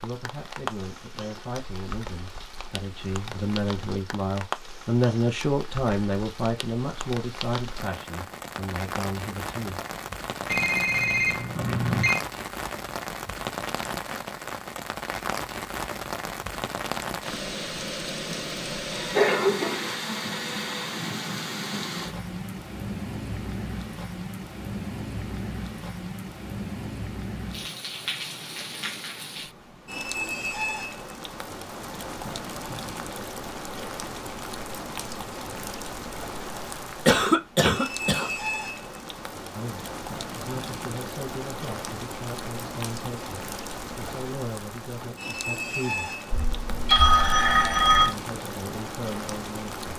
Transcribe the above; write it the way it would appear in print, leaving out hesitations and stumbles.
not perhaps ignorant that they are fighting in England, added she, with a melancholy smile, and that in a short time they will fight in a much more decided fashion than they have done hitherto.